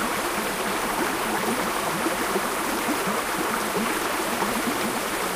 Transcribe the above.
(no speech)